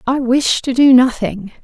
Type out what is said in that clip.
I wish to do nothing.